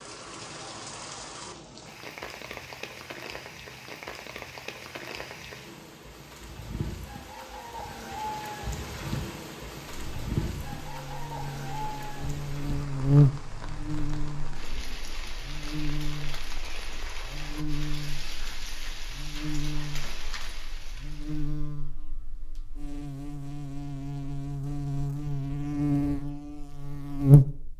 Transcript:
(no speech)